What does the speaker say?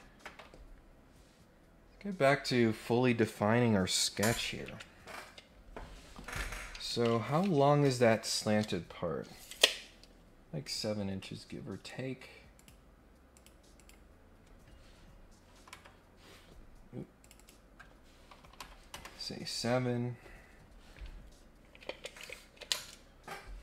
Get back to fully defining our sketch here. So how long is that slanted part? Like 7 inches, give or take. Say 7.